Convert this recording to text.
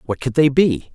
What could they be?